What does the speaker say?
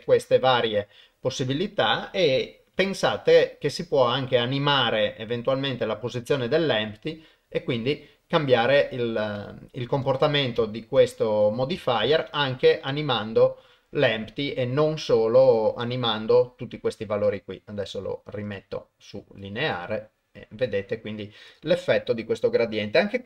queste varie possibilità, e pensate che si può anche animare eventualmente la posizione dell'empty e quindi cambiare il comportamento di questo modifier anche animando l'empty e non solo animando tutti questi valori qui. Adesso lo rimetto su lineare e vedete quindi l'effetto di questo gradiente. Anche